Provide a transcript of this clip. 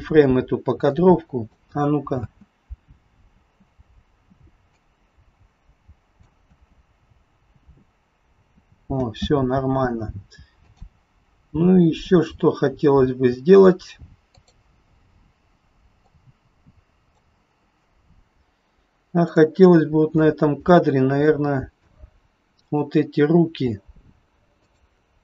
фрейм эту покадровку. А ну-ка. О, все нормально. Ну и еще что хотелось бы сделать. А хотелось бы вот на этом кадре, наверное, вот эти руки